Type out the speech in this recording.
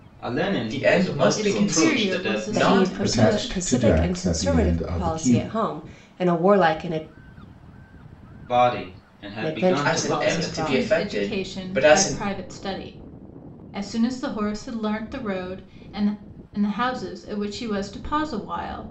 The end must be concluded that does not attach Pacific and conservative policy at home in a warlike and body and had begun as an end to be effected, but as a private study. As soon as the horse had learnt the road and the houses at which he was to pause a while,